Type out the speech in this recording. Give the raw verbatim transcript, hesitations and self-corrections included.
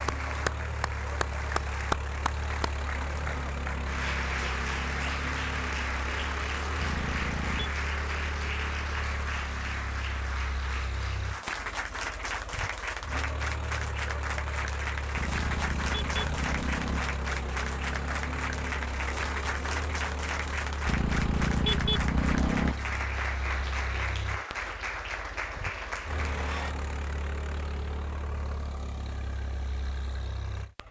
(no speech)